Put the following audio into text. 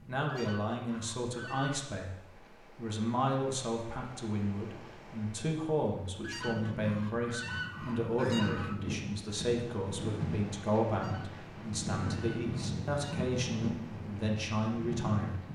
Now we are lying in a sort of ice bay. There is a mile or so of pack to windward, and 2 horns which form the bay embracing. Under ordinary conditions, the safe course would have been to go about and stand to the east. Without occasion, and then shyly retire.